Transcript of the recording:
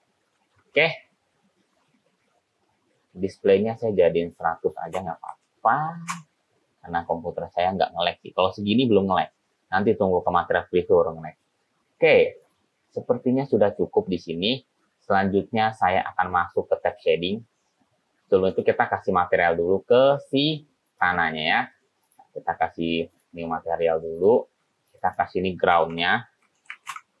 Oke. Displaynya saya jadiin 100 aja nggak apa-apa. Karena komputer saya nggak nge-lag sih. Kalau segini belum nge-lag. Nanti tunggu ke material preview baru nge-lag. Oke. Sepertinya sudah cukup di sini. Selanjutnya saya akan masuk ke tab shading. Sebelum itu kita kasih material dulu ke si tanahnya ya. Kita kasih new material dulu. Kita kasih ini ground-nya.